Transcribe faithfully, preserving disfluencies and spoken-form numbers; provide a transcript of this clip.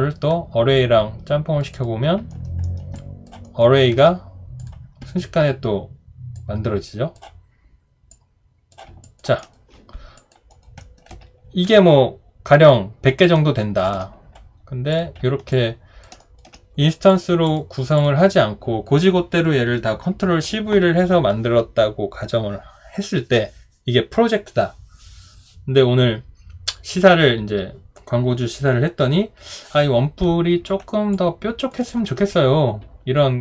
또 array랑 짬뽕을 시켜보면 array가 순식간에 또 만들어지죠. 자, 이게 뭐 가령 백 개 정도 된다. 근데 이렇게 인스턴스로 구성을 하지 않고 고지고대로 얘를 다 컨트롤 씨 브이를 해서 만들었다고 가정을 했을 때 이게 프로젝트다. 근데 오늘 시사를 이제 광고주 시사를 했더니 아, 이 원뿔이 조금 더 뾰족했으면 좋겠어요. 이런